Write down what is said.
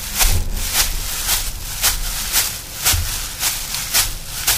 (no speech)